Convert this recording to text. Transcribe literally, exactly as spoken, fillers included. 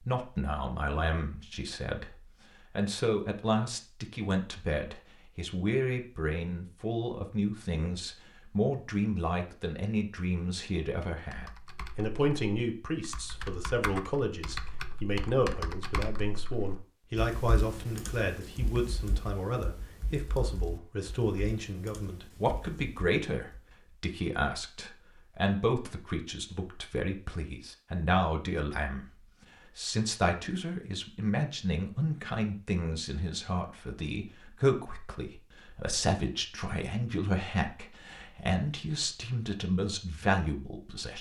"Not now, my lamb," she said. And so at last Dickie went to bed, his weary brain full of new things, more dreamlike than any dreams he had ever had. In appointing new priests for the several colleges, he made no appointments without being sworn. He likewise often declared that he would some time or other, if possible, restore the ancient government. "What could be greater?" Dickie asked, and both the creatures looked very pleased. "And now, dear lamb, since thy tutor is imagining unkind things in his heart for thee, go quickly, a savage triangular hack, and he esteemed it a most valuable possession.